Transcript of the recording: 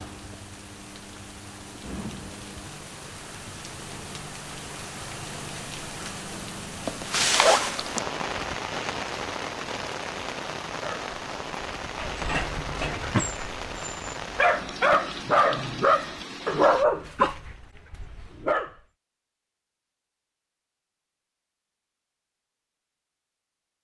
(no speech)